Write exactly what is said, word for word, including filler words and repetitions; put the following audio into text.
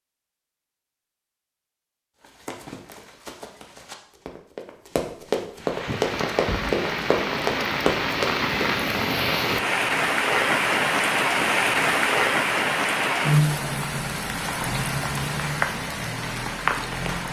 (no speech)